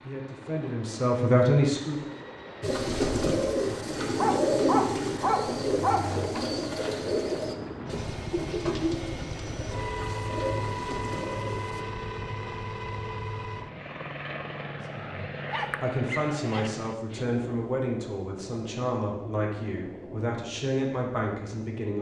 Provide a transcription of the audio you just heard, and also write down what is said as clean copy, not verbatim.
He had defended himself without any scruple. I can fancy myself returned from a wedding tour with some charmer like you, without a shilling at my bank as in beginning